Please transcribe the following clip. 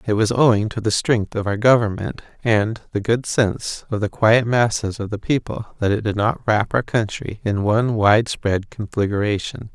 It was owing to the strength of our government and the good sense of the quiet masses of the people that it did not wrap our country in one widespread conflagration.